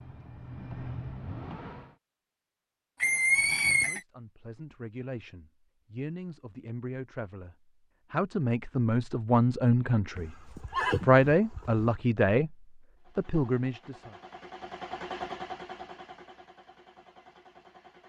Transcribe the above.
Most unpleasant regulation. Yearnings of the embryo traveller. How to make the most of one's own country. Friday, a lucky day. The pilgrimage decided.